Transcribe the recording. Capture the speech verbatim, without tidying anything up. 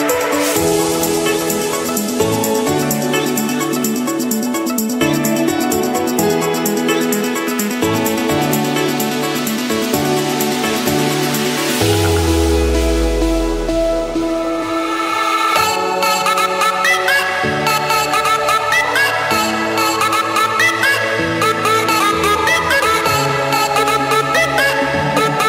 (no speech)